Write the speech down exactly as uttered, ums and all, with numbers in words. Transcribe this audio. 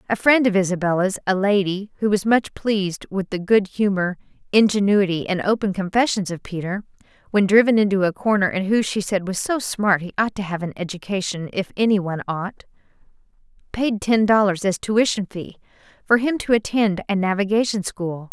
A friend of Isabella's, a lady, who was much pleased with the good humor, ingenuity, and open confessions of Peter, when driven into a corner, and who, she said, was so smart he ought to have an education, if anyone ought, paid ten dollars as tuition fee for him to attend a navigation school.